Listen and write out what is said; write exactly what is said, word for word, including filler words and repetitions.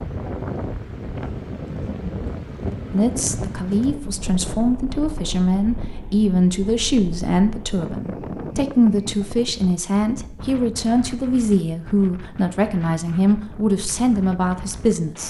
Next, the Caliph was transformed into a fisherman, even to the shoes and the turban. Taking the two fish in his hand, he returned to the vizier, who, not recognizing him, would have sent him about his business.